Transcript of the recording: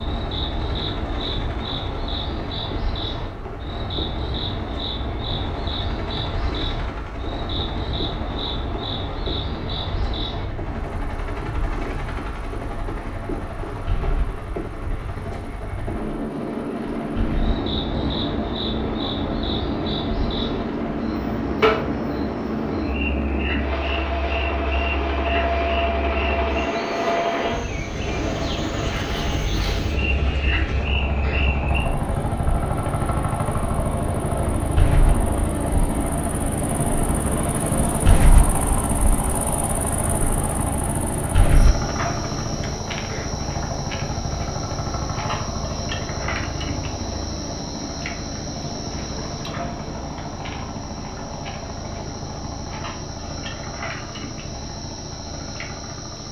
(no speech)